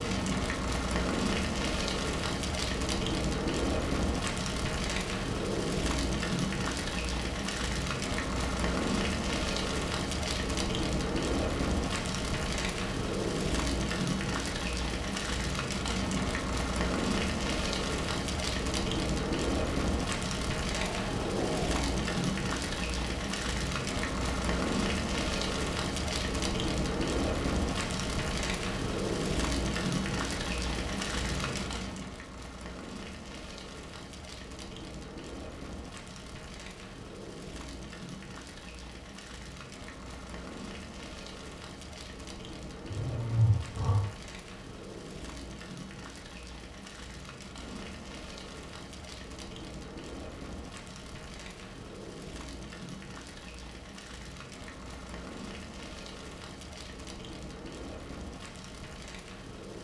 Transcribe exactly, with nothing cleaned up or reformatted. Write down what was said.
(no speech)